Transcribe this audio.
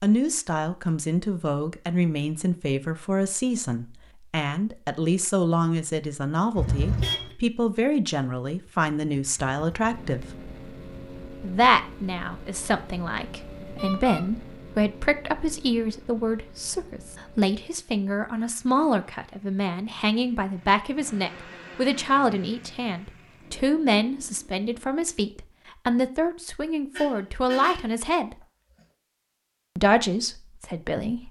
A new style comes into vogue and remains in favor for a season, and, at least so long as it is a novelty, people very generally find the new style attractive. That, now, is something like. And Ben, who had pricked up his ears at the word circus, laid his finger on a smaller cut of a man hanging by the back of his neck with a child in each hand, 2 men suspended from his feet, and the third swinging forward to alight on his head. "Dodges," said Billy,